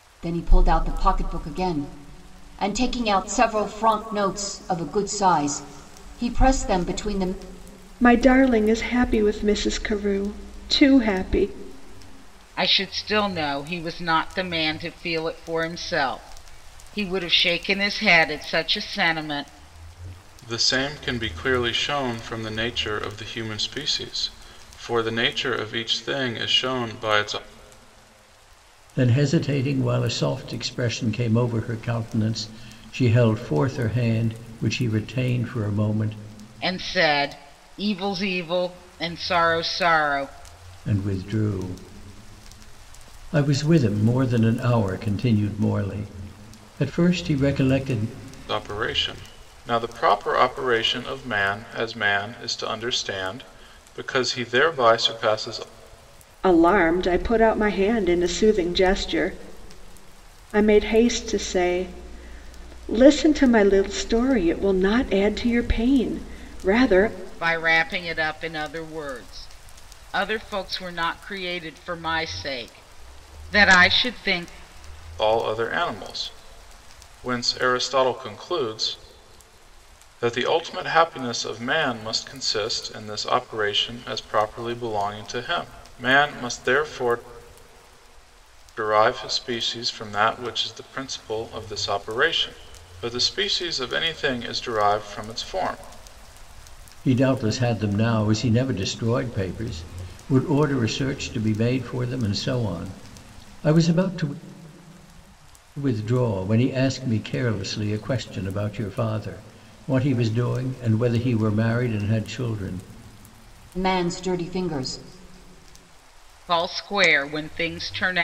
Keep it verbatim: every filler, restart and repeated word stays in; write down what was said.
Then he pulled out the pocketbook again, and taking out several franc notes of a good size, he pressed them between them. My darling is happy with Missus Carew. Too happy. I should still know he was not the man to feel it for himself. He would have shaken his head at such a sentiment. The same can be clearly shown from the nature of the human species, for the nature of each thing is shown by its... Then hesitating while a soft expression came over her countenance, she held forth her hand, which he retained for a moment, and said, "Evil's evil, and sorrow's sorrow," and withdrew. I was with him more than an hour, continued Morley. At first he recollected operation. Now the proper operation of man as man is to understand, because he thereby surpasses... Alarmed, I put out my hand in a soothing gesture. I made haste to say, "Listen to my little story. It will not add to your pain. Rather..." By wrapping it up in other words. Other folks were not created for my sake. That I should think... all other animals. Whence Aristotle concludes that the ultimate happiness of man must consist in this operation as properly belonging to him. Man must therefore derive his species from that which is the principle of this operation. But the species of anything is derived from its form. He doubtless had them now, as he never destroyed papers, would order research to be made for them, and so on. I was about to withdraw when he asked me carelessly a question about your father, what he was doing, and whether he were married and had children. Man's dirty fingers fall square when things turn out.